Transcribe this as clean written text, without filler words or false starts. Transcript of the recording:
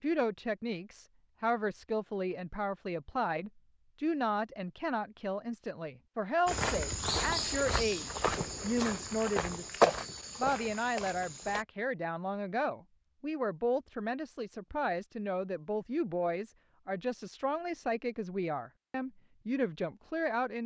Judo techniques, however skillfully and powerfully applied, do not and cannot kill instantly. For hell's sake, act your age. Newman snorted in disgust. Bobby and I let our back hair down long ago. We were both tremendously surprised to know that both you boys are just as strongly psychic as we are. You'd have jumped clear out in